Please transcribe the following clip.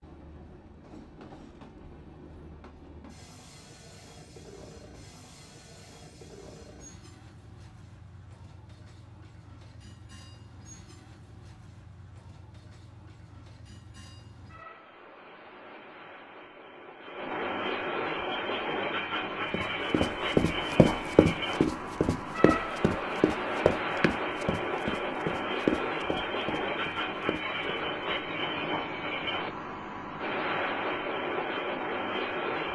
(no speech)